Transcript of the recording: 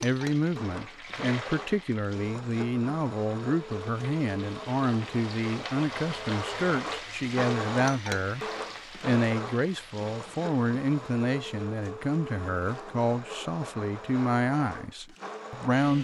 every movement, and particularly the novel droop of her hand and arm to the unaccustomed skirts she gathered about her, and a graceful forward inclination that had come to her, called softly to my eyes. Round